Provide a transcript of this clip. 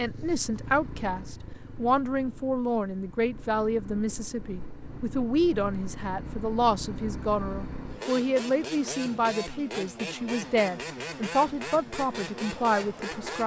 an innocent outcast wandering forlorn in the great valley of the Mississippi, with a weed on his hat for the loss of his Goneril, for he had lately seen by the papers that she was dead, and thought it but proper to comply with the prescribed